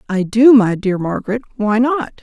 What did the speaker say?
I do, my dear Margaret. Why not?